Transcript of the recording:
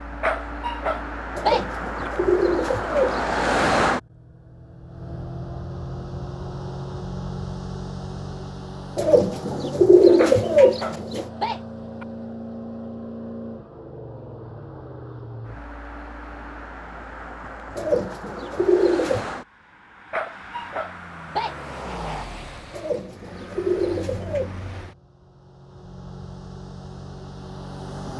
(no speech)